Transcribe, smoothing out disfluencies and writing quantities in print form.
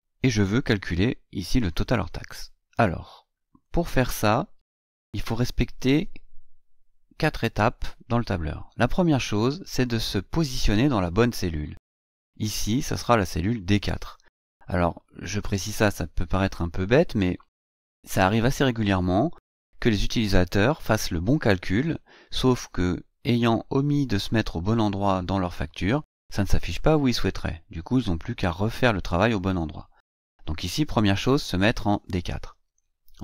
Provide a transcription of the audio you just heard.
et je veux calculer ici le total hors taxe. Alors, pour faire ça, il faut respecter 4 étapes dans le tableur. La première chose, c'est de se positionner dans la bonne cellule. Ici, ça sera la cellule D4. Alors, je précise ça peut paraître un peu bête, mais ça arrive assez régulièrement que les utilisateurs fassent le bon calcul, sauf que, ayant omis de se mettre au bon endroit dans leur facture, ça ne s'affiche pas où ils souhaiteraient. Du coup, ils n'ont plus qu'à refaire le travail au bon endroit. Donc ici, première chose, se mettre en D4.